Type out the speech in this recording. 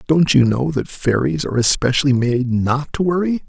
Don't you know that fairies are especially made not to worry?